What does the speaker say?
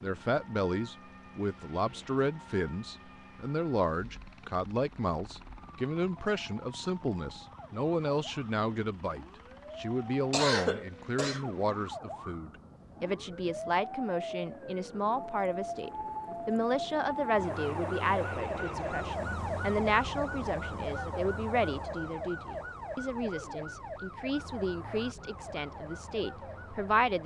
Their fat bellies, with lobster-red fins, and their large, cod-like mouths, give an impression of simpleness. No one else should now get a bite. She would be alone and cleared in the waters of food. If it should be a slight commotion in a small part of a state, the militia of the residue would be adequate to its suppression, and the national presumption is that they would be ready to do their duty. These of resistance increased with the increased extent of the state, provided